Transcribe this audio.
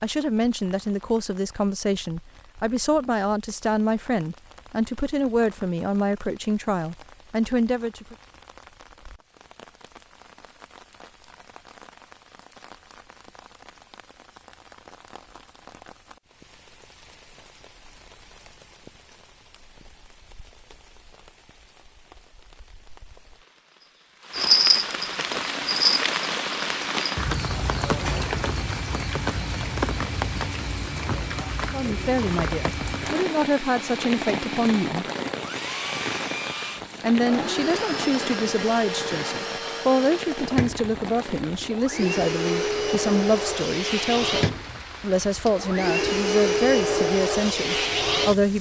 I should have mentioned that in the course of this conversation I besought my aunt to stand my friend, and to put in a word for me on my approaching trial, and to endeavour to fairly, my dear, would it not have had such an effect upon you? And then she does not choose to disoblige Joseph, for although she pretends to look above him, she listens, I believe, to some love stories he tells her. Unless has faults in that, he deserved very severe censure, although he